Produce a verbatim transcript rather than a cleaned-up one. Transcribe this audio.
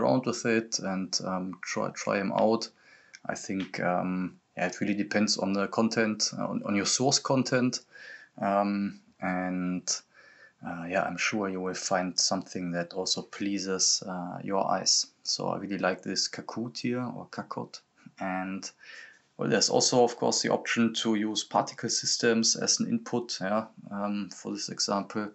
around with it and um, try try them out. I think um, yeah, it really depends on the content, on, on your source content, um, and uh, yeah, I'm sure you will find something that also pleases uh, your eyes. So I really like this Kakut here, or Kakut, and well, there's also of course the option to use particle systems as an input. Yeah, um, for this example,